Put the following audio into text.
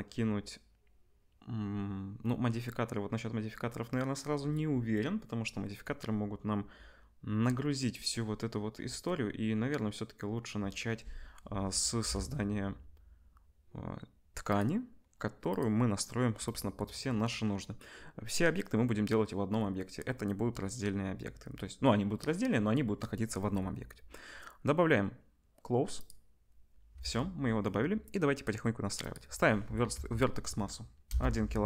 кинуть модификаторы. Вот насчет модификаторов, наверное, сразу не уверен, потому что модификаторы могут нам нагрузить всю вот эту вот историю, и, наверное, все-таки лучше начать с создания ткани, которую мы настроим, собственно, под все наши нужды. Все объекты мы будем делать в одном объекте. Это не будут раздельные объекты. То есть, они будут раздельные, но они будут находиться в одном объекте. Добавляем close. Все, мы его добавили. И давайте потихоньку настраивать. Ставим vertex массу 1 кг.